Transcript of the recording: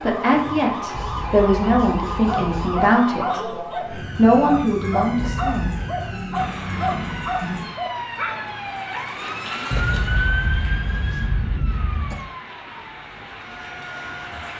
But as yet, there was no one to think anything about it. No one who would want to stay.